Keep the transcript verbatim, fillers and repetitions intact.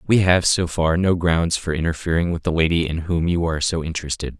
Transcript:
We have so far no grounds for interfering with the lady in whom you are so interested.